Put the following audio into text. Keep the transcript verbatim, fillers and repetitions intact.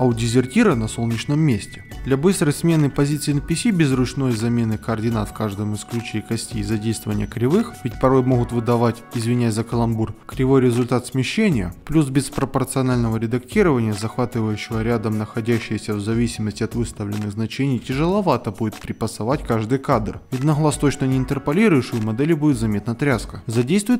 а у дезертира на солнечном месте. Для быстрой смены позиции эн пи си без ручной замены координат в каждом из ключей кости и задействования кривых, ведь порой могут выдавать, извиняюсь за каламбур, кривой результат смещения, плюс без пропорционального редактирования, захватывающего рядом находящиеся в зависимости от выставленных значений, тяжеловато будет припасовать каждый кадр, ведь на глаз точно не интерполируешь, и у модели будет заметна тряска. Задействует